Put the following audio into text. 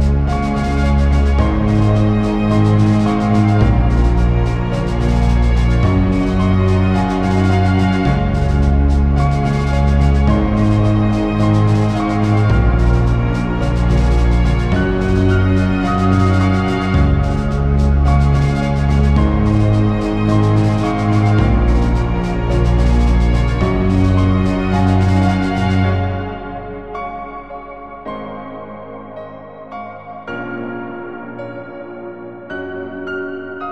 (no speech)